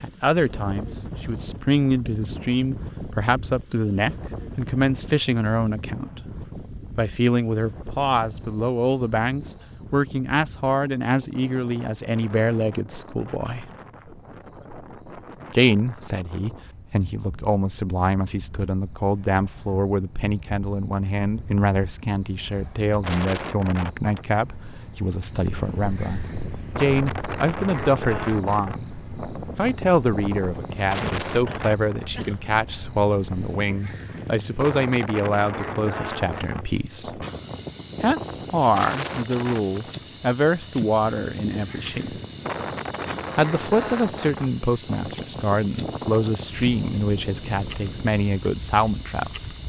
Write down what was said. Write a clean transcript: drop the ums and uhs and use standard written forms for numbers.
At other times she would spring into the stream, perhaps up to the neck, and commence fishing on her own account. By feeling with her paws below all the banks, working as hard and as eagerly as any bare-legged schoolboy. "Jane," said he, and he looked almost sublime as he stood on the cold damp floor with a penny candle in one hand, in rather scanty shirt tails and red Kilmarnock nightcap. He was a study for Rembrandt. "Jane, I've been a duffer too long. If I tell the reader of a cat that is so clever that she can catch swallows on the wing, I suppose I may be allowed to close this chapter in peace. Cats are, as a rule, averse to water in every shape. At the foot of a certain postmaster's garden flows a stream in which his cat takes many a good salmon trout.